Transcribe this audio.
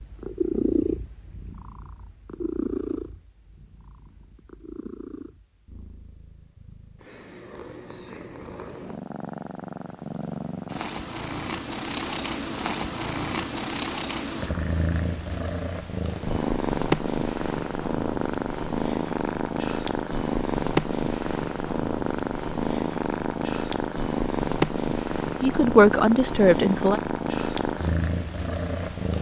You could work undisturbed and collect